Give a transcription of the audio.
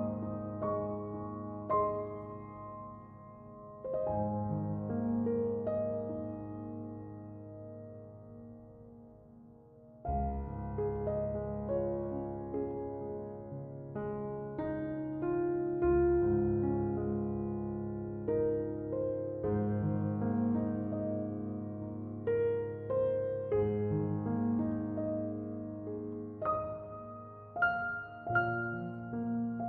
(no speech)